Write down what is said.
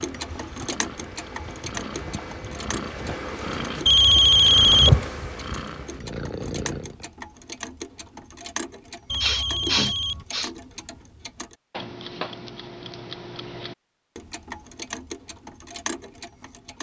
(no speech)